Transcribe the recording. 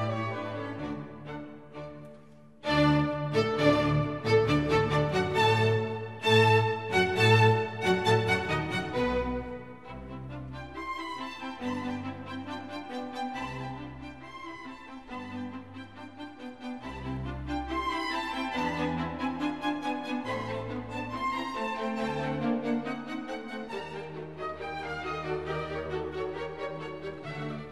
(no speech)